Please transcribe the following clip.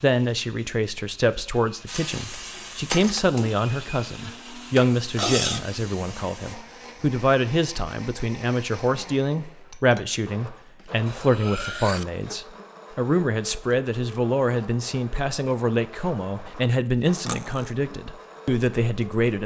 Then, as she retraced her steps towards the kitchen, she came suddenly on her cousin, young Mr. Jim, as everyone called him, who divided his time between amateur horse dealing, rabbit shooting, and flirting with the farm maids. A rumor had spread that his volor had been seen passing over Lake Como, and had been instantly contradicted. That they had degraded